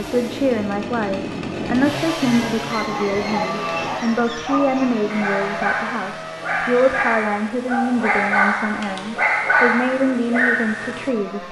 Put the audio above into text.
stood cheering likewise, and thus they came to the cot of the old woman, and both she and the maiden were without the house. The old carline hithering and thithering on some errand, his maiden leaning against a tree